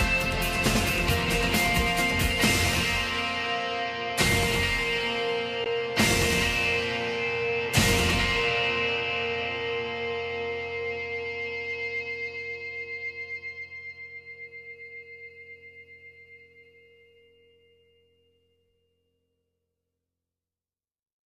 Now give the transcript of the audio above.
(no speech)